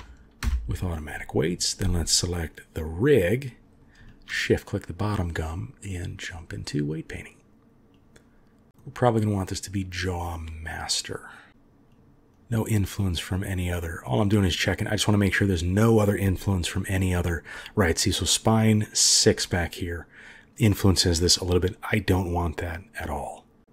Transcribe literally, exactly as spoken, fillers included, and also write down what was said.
with automatic weights. Then let's select the rig, shift-click the bottom gum, and jump into weight painting. We're probably going to want this to be jaw master. No influence from any other. All I'm doing is checking. I just want to make sure there's no other influence from any other. Right, see, so spine six back here influences this a little bit. I don't want that at all.